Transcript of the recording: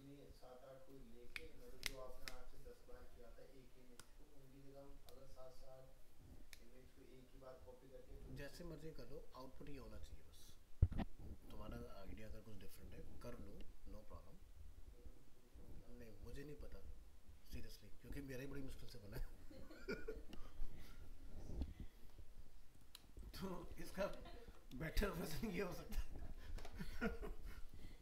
अपने 7-8 कोई लेके मतलब जो आपने 8 से 10 बार किया था एक इमेज को, उनकी जगह हम अगर 7-7 इमेज को एक ही बार कॉपी करके जैसे मर्जी कर लो, आउटपुट ये होना चाहिए बस। तुम्हारा आइडिया अगर कुछ डिफरेंट है कर लो, नो प्रॉब्लम। नहीं मुझे नहीं पता सीरियसली, क्योंकि मेरा ही बड़ी मुश्किल से बना है। तो इसका बेटर वर्जन ये हो सकता है